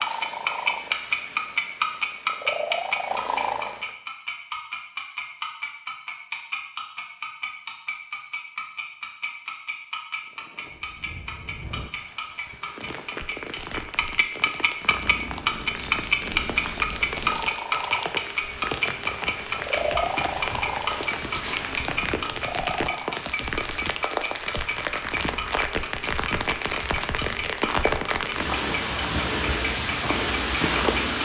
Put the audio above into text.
(no speech)